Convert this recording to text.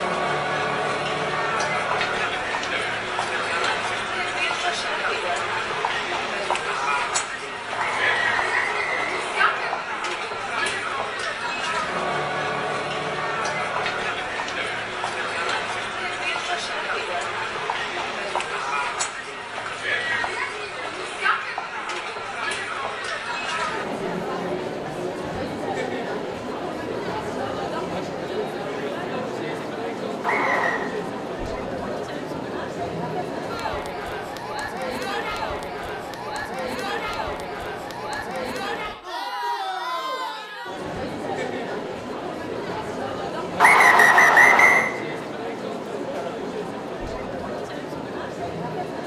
(no speech)